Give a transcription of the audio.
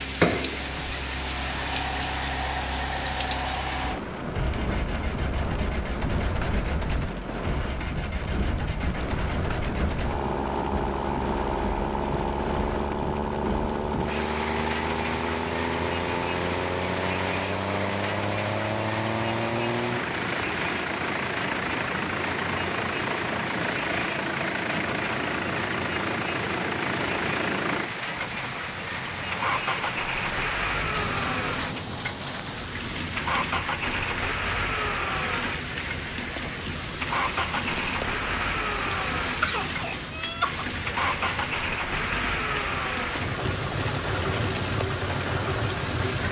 (no speech)